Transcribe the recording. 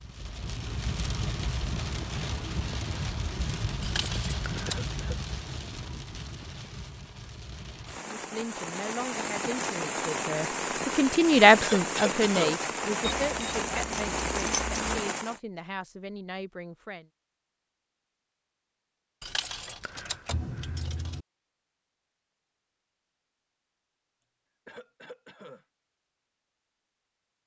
Miss Linton no longer had influence with her. The continued absence of her niece was the certainty at Maple Ridge that she is not in the house of any neighbouring friend.